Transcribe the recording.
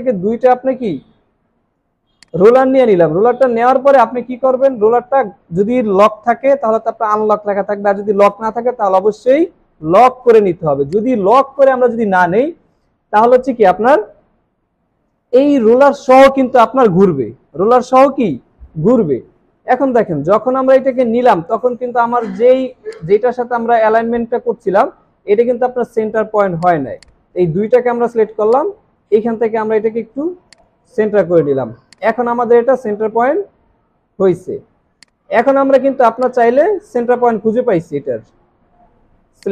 থেকে দুইটা আপনি কি রোলার নিয়ে নিলাম। রোলারটা নেওয়ার পরে আপনি কি করবেন, রোলারটা যদি লক থাকে তাহলে তো আপনার আনলক লেখা থাকবে, আর যদি লক না থাকে তাহলে অবশ্যই লক করে নিতে হবে। যদি লক করে আমরা যদি না নেই তাহলে হচ্ছে কি আপনার এই রোলার সহ কিন্তু আপনার ঘুরবে, রোলার সহ কি ঘুরবে। এখন দেখেন যখন আমরা এটাকে নিলাম তখন কিন্তু আমার যেটার সাথে আমরা অ্যালাইনমেন্টটা করছিলাম এটা কিন্তু আপনার সেন্টার পয়েন্ট হয় নাই। এই দুইটাকে আমরা সিলেক্ট করলাম, এইখান থেকে আমরা এটাকে একটু সেন্টার করে নিলাম। এখন আমাদের এটা সেন্টার পয়েন্ট হয়েছে। এখন আমরা কিন্তু আপনার চাইলে সেন্টার পয়েন্ট খুঁজে পাইছি এটার।